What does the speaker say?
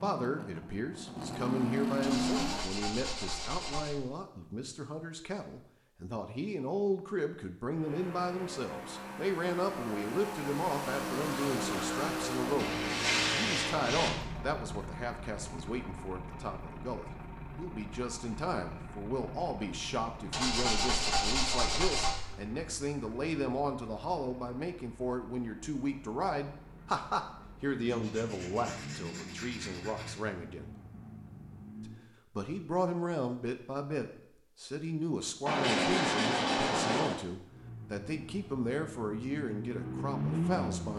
Father, it appears, was coming here by himself when he met this outlying lot of Mr. Hunter's cattle and thought he and old Crib could bring them in by themselves. They ran up and we lifted him off after undoing some straps and a rope. He was tied on. That was what the half-caste was waiting for at the top of the gully. He'll be just in time, for we'll all be shocked if you run against the police like this, and next thing to lay them onto the hollow by making for it when you're too weak to ride. Ha ha! Hear the young devil laugh till the trees and rocks rang again. But he brought him round bit by bit. Said he knew a squire in Kingston he could pass him on to, that they'd keep him there for a year and get a crop of fowls behind